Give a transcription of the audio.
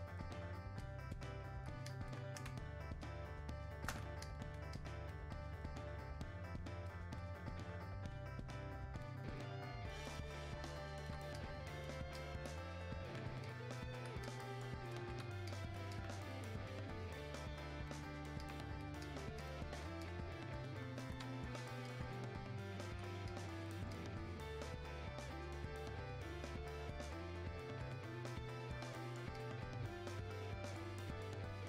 (no speech)